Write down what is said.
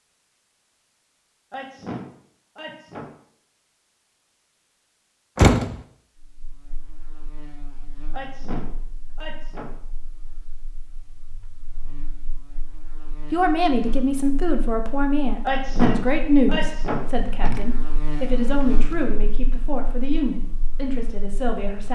You are Manny to give me some food for a poor man. That is great news, said the captain. If it is only true, we may keep the fort for the Union. Interested as Sylvia herself.